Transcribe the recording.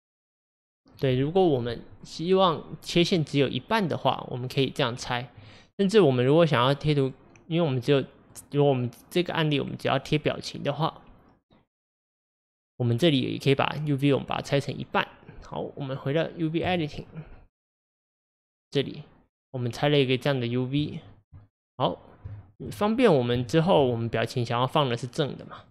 对，如果我们希望切线只有一半的话，我们可以这样拆。甚至我们如果想要贴图，因为如果我们这个案例我们只要贴表情的话，我们这里也可以把 UV 我们把它拆成一半。好，我们回到 UV Editing， 这里我们拆了一个这样的 UV。好，方便我们之后我们表情想要放的是正的嘛，